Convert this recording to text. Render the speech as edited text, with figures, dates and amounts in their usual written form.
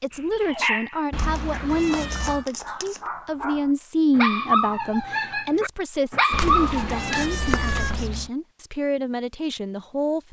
Its literature and art have what one might call the taste of the unseen about them, and this persists even through decadence and affectation. This period of meditation, the whole